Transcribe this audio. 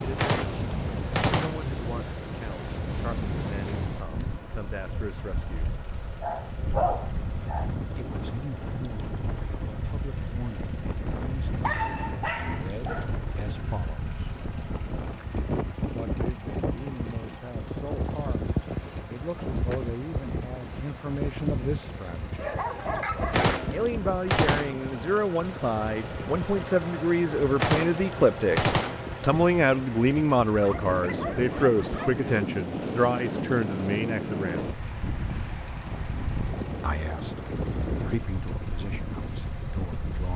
No one had watched the Count, sharply demanding of Tom, come to Asterisk's rescue. It was new form, a public warning and reason. Read as follows. What did the Emos have so hard? It looks as though they even had information of this strategy. Alien body bearing 015, 1.7 degrees over plane of the ecliptic. Tumbling out of the gleaming monorail cars, they froze to quick attention, their eyes turned to the main exit ramp. I asked, creeping to a position opposite the door,